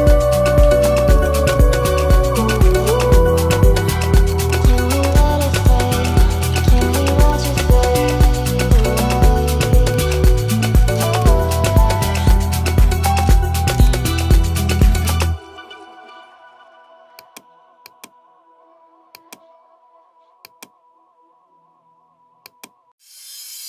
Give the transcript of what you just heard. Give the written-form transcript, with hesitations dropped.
(no speech)